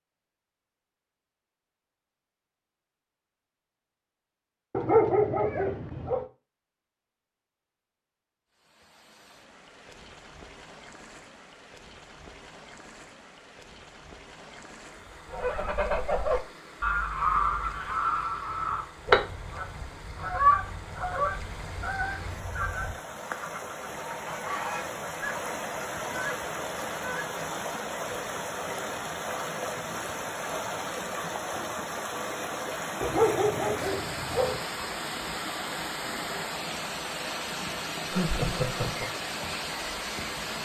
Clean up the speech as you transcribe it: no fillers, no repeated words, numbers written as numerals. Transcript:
(no speech)